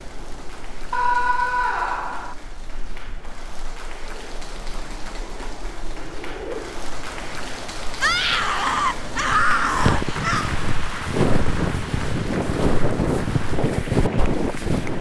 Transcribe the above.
(no speech)